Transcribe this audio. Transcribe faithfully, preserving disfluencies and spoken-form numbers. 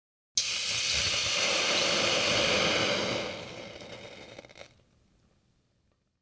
(no speech)